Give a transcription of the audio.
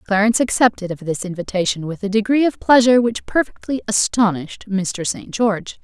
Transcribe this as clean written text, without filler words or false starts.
Clarence accepted of this invitation with a degree of pleasure which perfectly astonished Mr. St. George.